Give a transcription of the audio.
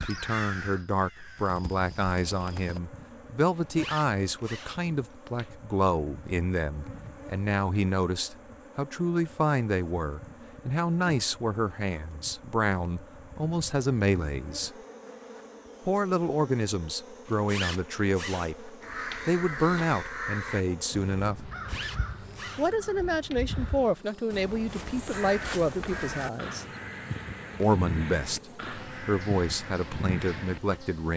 She turned her dark brown-black eyes on him, velvety eyes with a kind of black glow in them, and now he noticed how truly fine they were, and how nice were her hands, brown almost as a Malay's. Poor little organisms growing on the tree of life. They would burn out and fade soon enough. What is an imagination for if not to enable you to peep at life through other people's eyes? Ormond Best. Her voice had a plaintive, neglected ring.